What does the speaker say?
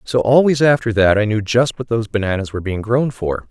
So always after that, I knew just what those bananas were being grown for.